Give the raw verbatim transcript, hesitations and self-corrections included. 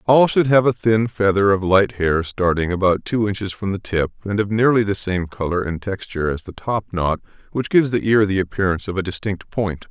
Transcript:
All should have a thin feather of light hair starting about two inches from the tip and of nearly the same color and texture as the top knot, which gives the ear the appearance of a distinct point.